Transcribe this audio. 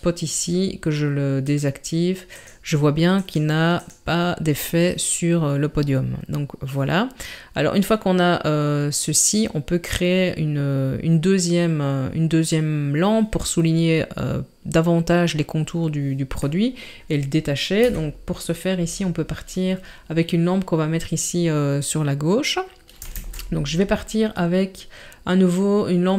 spot ici, que je le désactive, je vois bien qu'il n'a pas d'effet sur le podium. Donc voilà. Alors une fois qu'on a ceci, on peut créer une deuxième lampe pour souligner davantage les contours du produit et le détacher. Donc pour ce faire ici, on peut partir avec une lampe qu'on va mettre ici sur la gauche. Donc je vais partir avec à nouveau une lampe